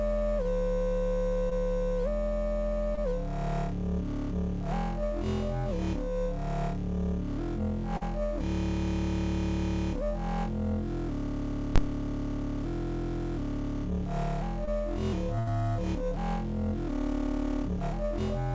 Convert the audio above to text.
(no speech)